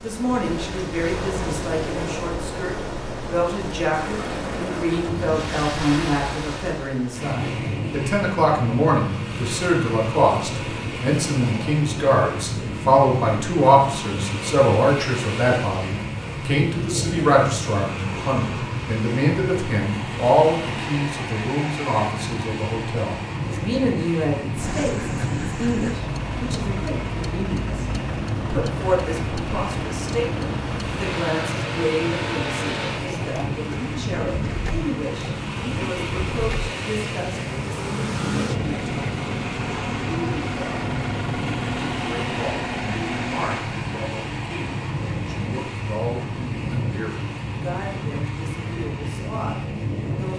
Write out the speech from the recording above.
This morning she was very businesslike in her short skirt, belted jacket, and green felt alpine hat with a feather in the side. At 10 o'clock in the morning, the Sieur de Lacoste, ensign in the King's Guards, followed by 2 officers and several archers of that body, came to the city registrar, Hunter, and demanded of him all of the keys of the rooms and offices of the hotel. He's been in the United States and speaks English, which is a great convenience. Put forth this preposterous statement, the glances grave and innocent, is that the cherub English. It was reproached to discuss Guy here disappeared with Swat.